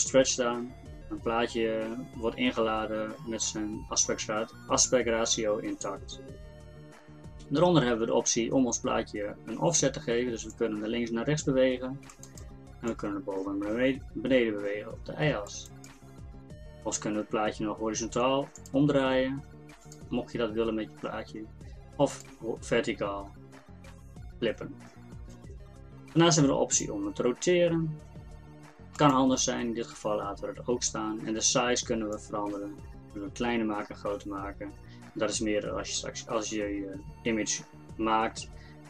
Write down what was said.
stretch staan. Een plaatje wordt ingeladen met zijn aspect ratio intact. Daaronder hebben we de optie om ons plaatje een offset te geven. Dus we kunnen naar links naar rechts bewegen. En we kunnen boven en beneden bewegen op de y-as. Of kunnen we het plaatje nog horizontaal omdraaien. Mocht je dat willen met je plaatje. Of verticaal flippen. Daarnaast hebben we de optie om het te roteren. Het kan handig zijn, in dit geval laten we het ook staan. En de size kunnen we veranderen. We kleiner maken, groter maken. Dat is meer als je image maakt